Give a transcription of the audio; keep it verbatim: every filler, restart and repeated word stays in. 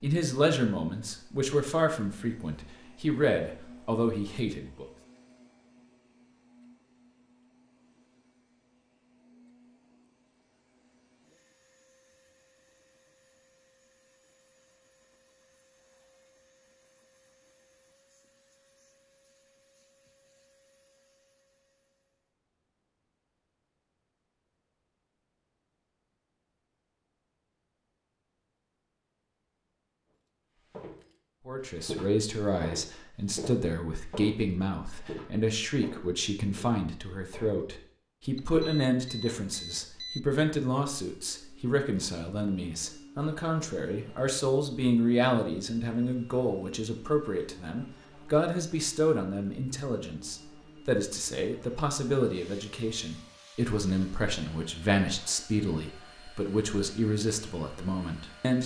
In his leisure moments, which were far from frequent, he read, although he hated books. Portress raised her eyes and stood there with gaping mouth and a shriek which she confined to her throat. He put an end to differences. He prevented lawsuits. He reconciled enemies. On the contrary, our souls being realities and having a goal which is appropriate to them, God has bestowed on them intelligence, that is to say, the possibility of education. It was an impression which vanished speedily, but which was irresistible at the moment. And